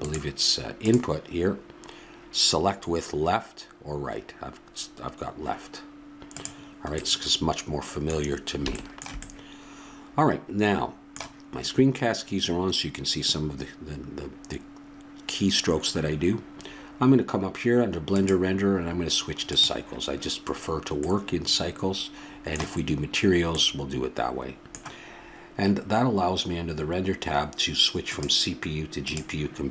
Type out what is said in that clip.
believe it's input here. Select with left or right. I've got left. All right, it's much more familiar to me. All right, now my screencast keys are on, so you can see some of the keystrokes that I do. I'm going to come up here under Blender Renderer, and I'm going to switch to cycles. I just prefer to work in cycles, and if we do materials, we'll do it that way. And that allows me under the Render tab to switch from CPU to GPU